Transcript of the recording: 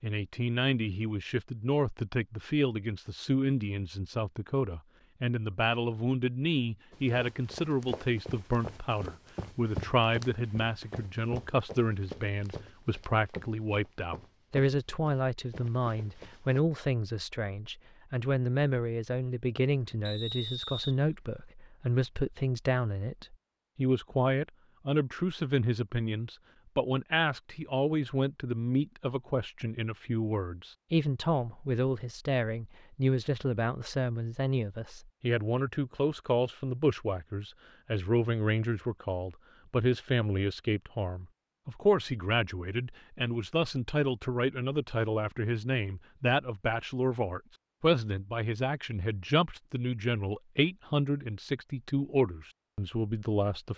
In 1890 he was shifted north to take the field against the Sioux Indians in South Dakota, and in the Battle of Wounded Knee he had a considerable taste of burnt powder, where the tribe that had massacred General Custer and his band was practically wiped out. There is a twilight of the mind when all things are strange, and when the memory is only beginning to know that it has got a notebook and must put things down in it. He was quiet, unobtrusive in his opinions, but when asked he always went to the meat of a question in a few words. Even Tom, with all his staring, knew as little about the sermon as any of us. He had 1 or 2 close calls from the bushwhackers, as roving rangers were called, but his family escaped harm. Of course he graduated, and was thus entitled to write another title after his name, that of Bachelor of Arts. The President, by his action, had jumped the new general 862 orders. This will be the last of